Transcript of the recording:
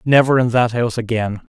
Never in that house again.